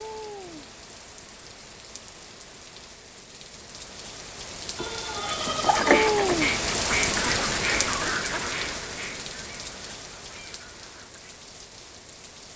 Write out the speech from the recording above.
(no speech)